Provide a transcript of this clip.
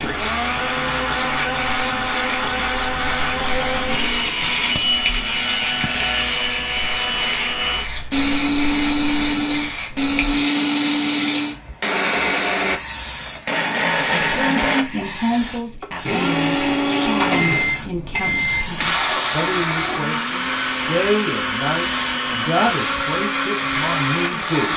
Councils at in county. Day and night, God is placed it on me too.